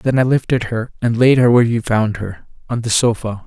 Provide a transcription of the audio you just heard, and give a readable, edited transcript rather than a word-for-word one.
Then I lifted her and laid her where you found her, on the sofa.